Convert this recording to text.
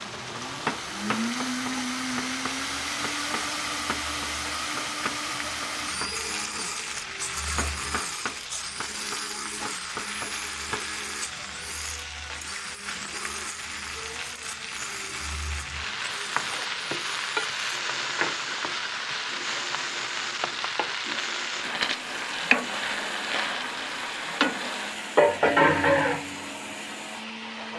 (no speech)